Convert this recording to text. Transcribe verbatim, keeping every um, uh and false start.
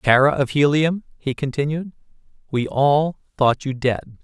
Kara of Helium, he continued, we all thought you dead.